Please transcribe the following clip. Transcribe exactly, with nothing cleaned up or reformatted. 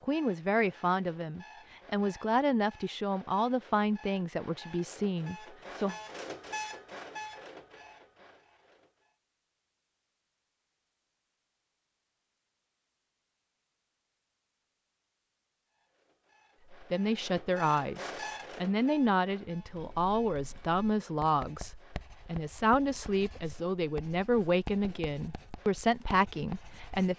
queen was very fond of him, and was glad enough to show him all the fine things that were to be seen. So then they shut their eyes, and then they nodded until all were as dumb as logs, and as sound asleep as though they would never waken again. They were sent packing, and the